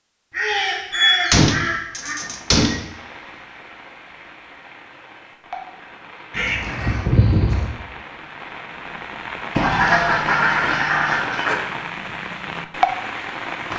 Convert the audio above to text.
(no speech)